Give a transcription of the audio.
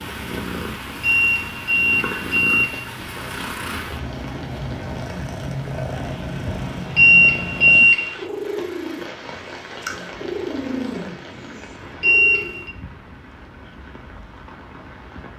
(no speech)